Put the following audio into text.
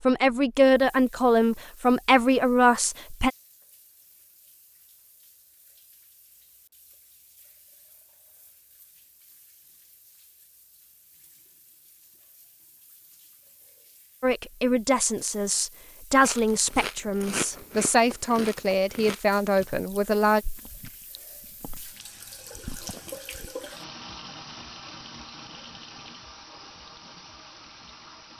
from every girder and column, from every arras, iridescences, dazzling spectrums. The safe Tom declared he had found open with a large...